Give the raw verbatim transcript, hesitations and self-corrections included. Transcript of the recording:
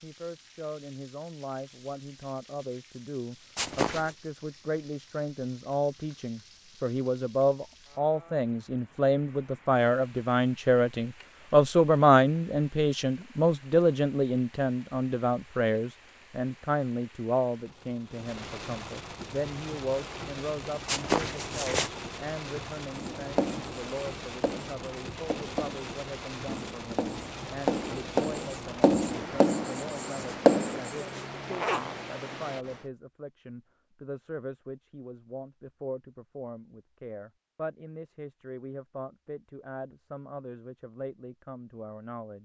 he first showed in his own life what he taught others to do, a practice which greatly strengthens all teaching, for he was above all things inflamed with the fire of divine charity, of sober mind and patient, most diligently intent on devout prayers, and kindly to all that came to him for comfort. Then he awoke and rose up in perfect health, and returning thanks to the Lord for his recovery, told his brothers what had been done for him, and with joy most immense returned the more zealously at his chastened by the trial of his affliction to the service which he was wont before to perform with care. But in this history we have thought fit to add some others which have lately come to our knowledge.